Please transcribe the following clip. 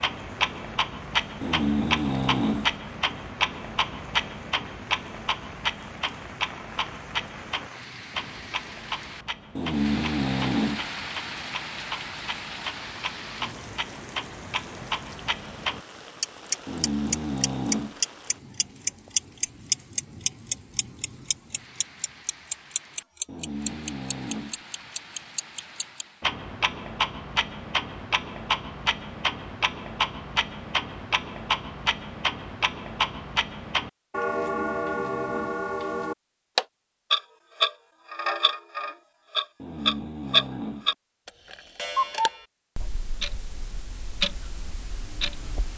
(no speech)